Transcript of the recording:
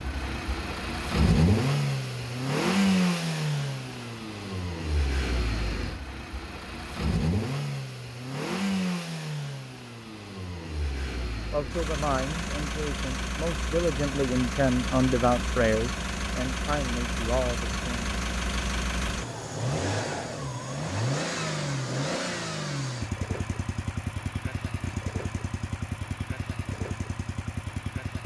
October 9, impatient, most diligently intent on devout prayers, and kindly to all the saints.